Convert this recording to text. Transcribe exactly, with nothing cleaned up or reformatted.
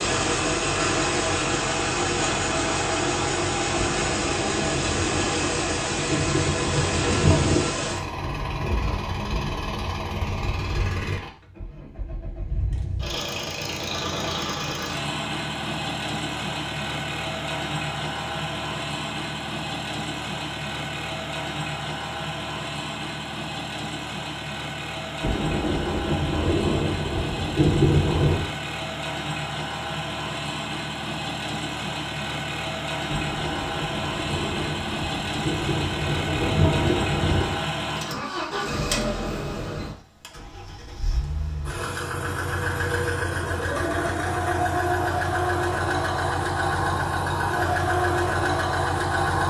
(no speech)